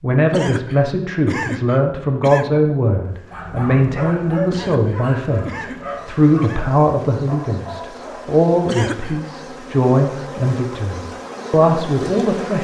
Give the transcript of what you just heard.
Whenever this blessed truth is learnt from God's own word and maintained in the soul by faith, through the power of the Holy Ghost, all is peace, joy, and victory. To us with all the fresh